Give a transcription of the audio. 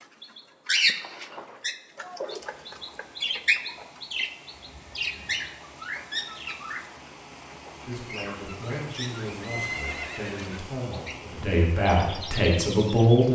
Day of battle. Takes of a bold